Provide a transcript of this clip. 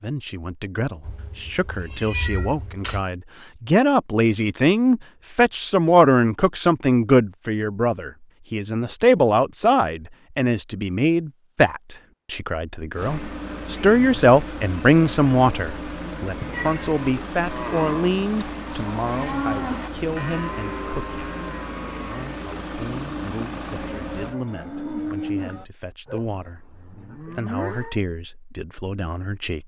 Then she went to Gretel, shook her till she awoke, and cried, "Get up, lazy thing! Fetch some water and cook something good for your brother. He is in the stable outside, and is to be made fat." She cried to the girl, "Stir yourself and bring some water. Let Hansel be fat or lean, tomorrow I will kill him and cook him." How the poor little sister did lament when she had to fetch the water, and how her tears did flow down her cheeks.